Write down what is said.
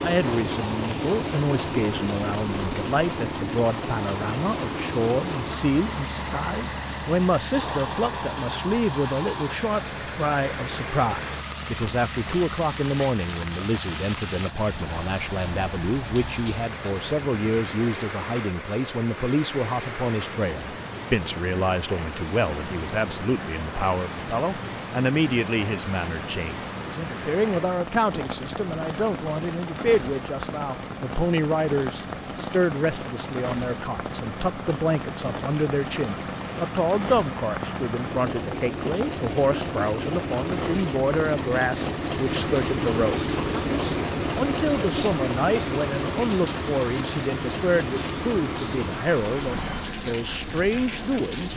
I had recently built a noise gazing around into life at the broad panorama of shore and sea and sky, when my sister plucked at my sleeve with a little short cry of surprise. It was after 2 o'clock in the morning when the lizard entered an apartment on Ashland Avenue, which he had for several years used as a hiding place when the police were hot upon his trail. Vince realized only too well that he was absolutely in the power of the fellow, and immediately his manner changed. He's interfering with our accounting system, and I don't want it interfered with just now. The Pony Riders stirred restlessly on their cots and tucked the blankets up under their chins. A tall dovecart stood in front of the cakeway, a horse browsing upon the thin border of grass which skirted the road. Until the summer night, when an unlooked-for incident occurred which proved to be the herald of those strange doings